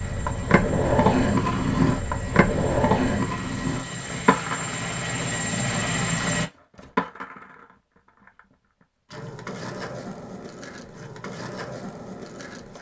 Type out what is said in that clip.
(no speech)